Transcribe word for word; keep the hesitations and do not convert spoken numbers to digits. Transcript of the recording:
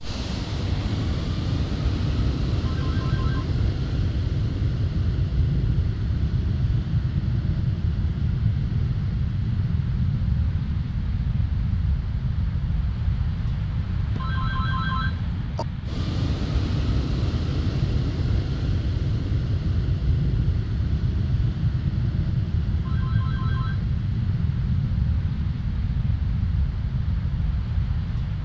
(no speech)